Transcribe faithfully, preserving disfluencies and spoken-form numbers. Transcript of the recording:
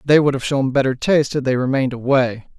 They would have shown better taste had they remained away.